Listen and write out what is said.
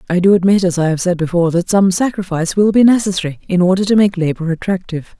I do admit, as I have said before, that some sacrifice will be necessary in order to make labor attractive.